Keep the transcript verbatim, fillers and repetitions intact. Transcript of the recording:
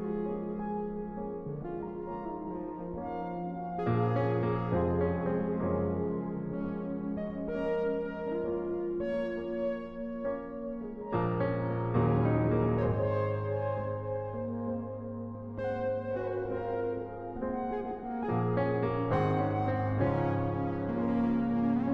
(no speech)